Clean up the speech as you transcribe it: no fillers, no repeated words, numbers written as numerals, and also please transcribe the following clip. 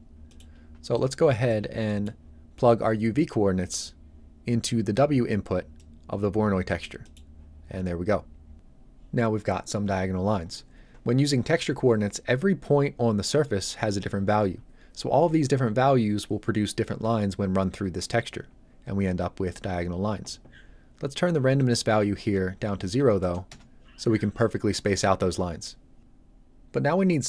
So let's go ahead and plug our UV coordinates into the W input of the Voronoi texture. And there we go. Now we've got some diagonal lines. When using texture coordinates, every point on the surface has a different value. So all of these different values will produce different lines when run through this texture, and we end up with diagonal lines. Let's turn the randomness value here down to 0 though, so we can perfectly space out those lines. But now we need